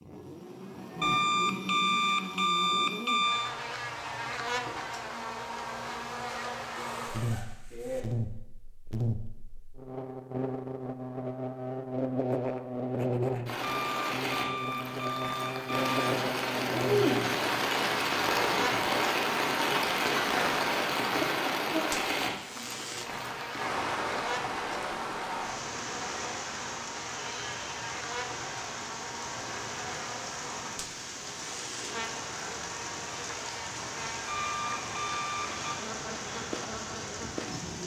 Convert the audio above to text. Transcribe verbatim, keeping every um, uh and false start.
(no speech)